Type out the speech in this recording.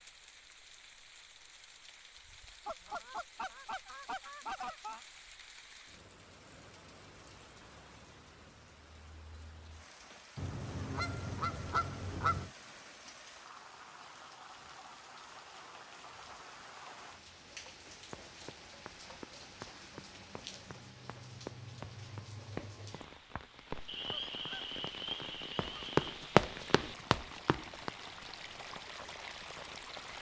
(no speech)